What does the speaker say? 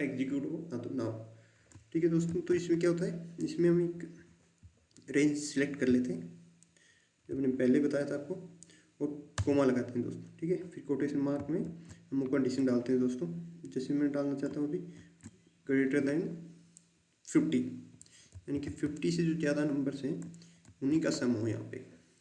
Execute हो ना तो ना हो। ठीक है दोस्तों, तो इसमें क्या होता है, इसमें हम एक रेंज सिलेक्ट कर लेते हैं जो मैंने पहले बताया था आपको, और कोमा लगाते हैं दोस्तों। ठीक है, फिर कोटेशन मार्क में हम कंडीशन डालते हैं दोस्तों, जैसे मैं डालना चाहता हूँ अभी ग्रेटर देन 50, यानी कि 50 से जो ज़्यादा नंबर्स हैं उन्हीं का सम हो यहाँ पे।